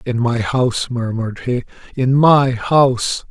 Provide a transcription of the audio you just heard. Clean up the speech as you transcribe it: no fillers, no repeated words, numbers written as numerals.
In my house, murmured he. In my house.